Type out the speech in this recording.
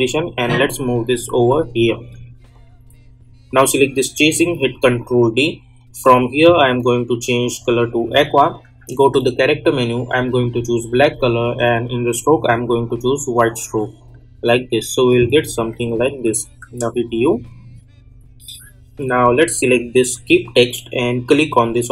and let's move this over here. Now select this chasing, hit Ctrl D. From here I am going to change color to aqua. Go to the character menu. I am going to choose black color, and in the stroke I am going to choose white stroke, like this. So we'll get something like this. Now hit U. Now let's select this keep text and click on this